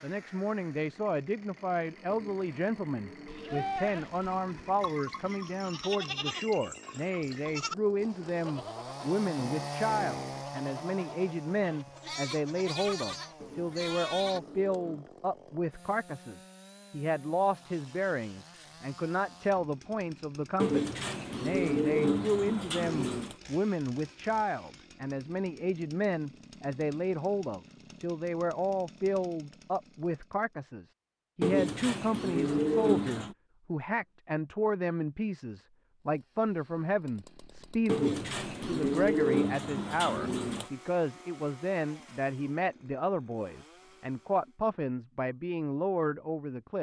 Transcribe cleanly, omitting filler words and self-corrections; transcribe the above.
The next morning, they saw a dignified elderly gentleman with 10 unarmed followers coming down towards the shore. Nay, they threw into them women with child, and as many aged men as they laid hold of, till they were all filled up with carcasses. He had lost his bearings, and could not tell the points of the compass. Nay, they threw into them women with child, and as many aged men as they laid hold of, till they were all filled up with carcasses. He had 2 companies of soldiers, who hacked and tore them in pieces, like thunder from heaven, speedily, to the Gregory at this hour, because it was then that he met the other boys, and caught Puffins by being lowered over the cliff.